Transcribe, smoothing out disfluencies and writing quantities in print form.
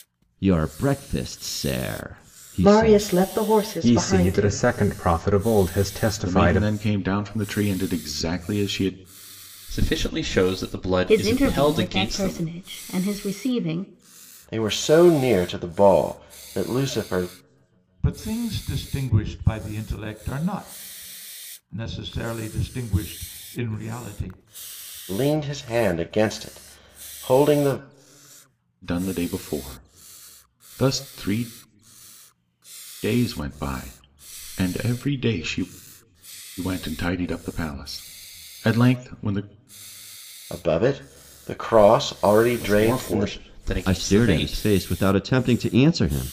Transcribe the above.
Your breakfast, sir. Marius left the horses behind him. That a second prophet of old has testified. The maiden then came down from the tree and did exactly as she had. Sufficiently shows that the blood is held against that personage and his receiving. They were so near to the ball that Lucifer. But things distinguished by the intellect are not necessarily distinguished in reality. Leaned his hand against it, holding the. Done the day before. Thus 3 days went by, and every day she went and tidied up the palace. At length, when the. Above it, the cross already drained from the. I stared at his face without attempting to answer him.